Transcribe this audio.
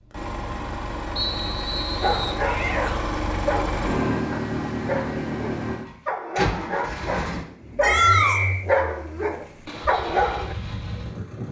(no speech)